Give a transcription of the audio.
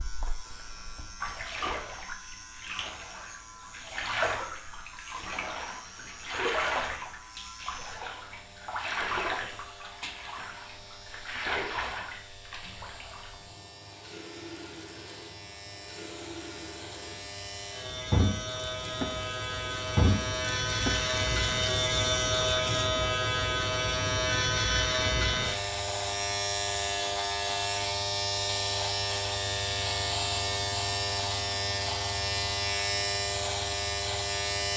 (no speech)